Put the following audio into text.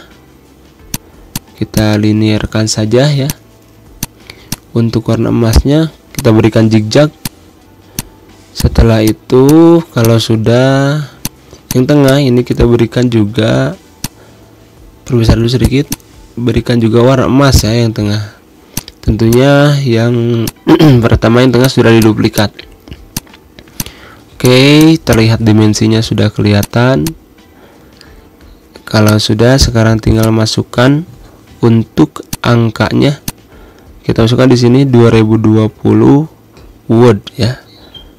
kita linearkan saja ya. Untuk warna emasnya kita berikan zigzag. Setelah itu kalau sudah yang tengah ini kita berikan juga, perbesar dulu sedikit, berikan juga warna emas ya yang tengah. Tentunya yang pertama yang tengah sudah diduplikat. Oke, terlihat dimensinya sudah kelihatan. Kalau sudah, sekarang tinggal masukkan untuk angkanya. Kita masukkan di sini 2020 word ya.